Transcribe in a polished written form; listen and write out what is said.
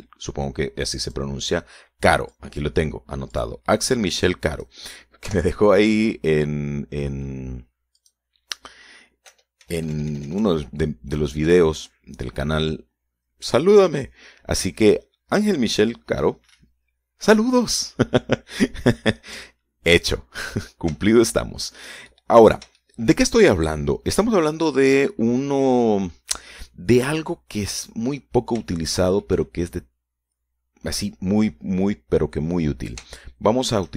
supongo que así se pronuncia, Caro. Aquí lo tengo anotado. Axel Michel Caro, que me dejó ahí en uno de los videos del canal. Salúdame. Así que Ángel Michel Caro, saludos. Hecho. Cumplido estamos. Ahora, ¿de qué estoy hablando? Estamos hablando de algo que es muy poco utilizado, pero que es así muy, pero que muy útil. Vamos a utilizar